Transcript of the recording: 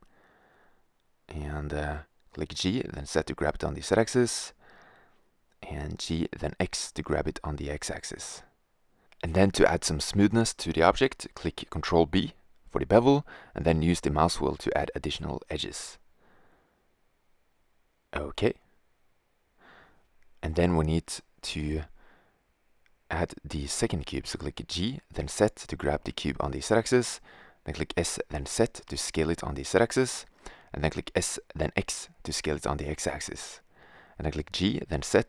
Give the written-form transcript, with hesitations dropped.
And click G, then Z to grab it on the Z-axis, and G, then X to grab it on the X-axis. And then to add some smoothness to the object, click Ctrl B for the bevel, and then use the mouse wheel to add additional edges. Okay. And then we need to add the second cube, so click G, then Z to grab the cube on the Z-axis, then click S, then Z to scale it on the Z-axis, and then click S, then X to scale it on the X-axis. And then click G, then Z